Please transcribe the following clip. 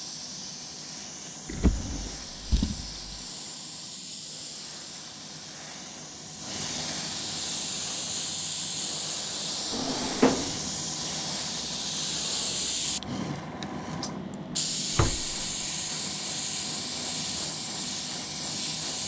(no speech)